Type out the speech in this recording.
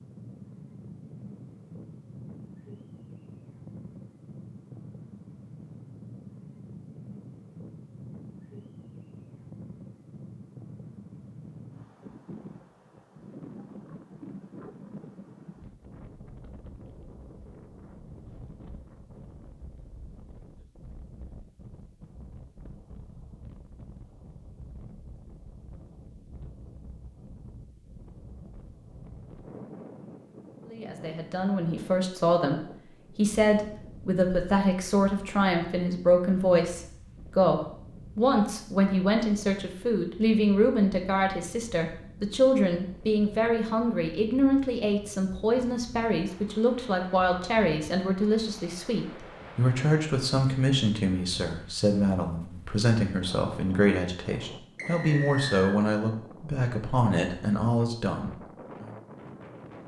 As they had done when he first saw them, he said, with a pathetic sort of triumph in his broken voice, "Go." Once, when he went in search of food, leaving Reuben to guard his sister, the children, being very hungry, ignorantly ate some poisonous berries which looked like wild cherries and were deliciously sweet. "You are charged with some commission to me, sir," said Madeline, presenting herself in great agitation. "I'll be more so when I look back upon it and all is done."